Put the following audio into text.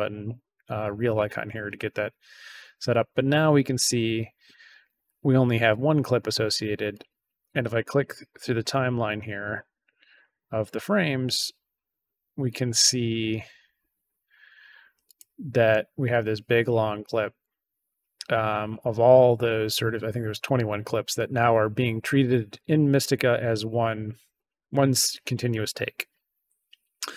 button real icon here to get that set up. But now we can see we only have one clip associated. And if I click through the timeline here of the frames, we can see that we have this big long clip of all those sort of, I think there's 21 clips that now are being treated in Mystica as one continuous take.